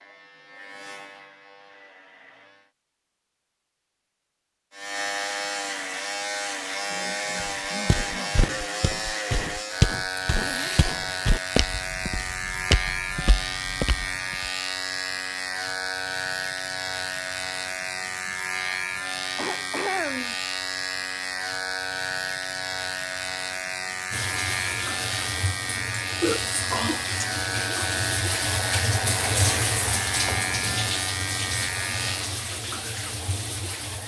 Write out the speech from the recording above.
(no speech)